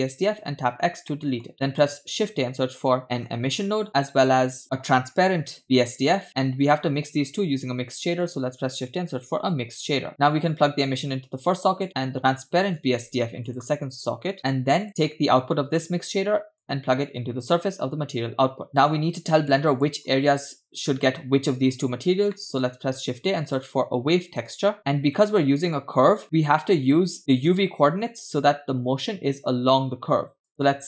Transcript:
SDF and tap X to delete it. Then press Shift A and search for an emission node as well as a transparent BSDF, and we have to mix these two using a mixed shader. So let's press Shift A and search for a mixed shader. Now we can plug the emission into the first socket and the transparent BSDF into the second socket, and then take the output of this mixed shader and plug it into the surface of the material output. Now we need to tell Blender which areas should get which of these two materials. So let's press Shift A and search for a wave texture. And because we're using a curve, we have to use the UV coordinates so that the motion is along the curve. So let's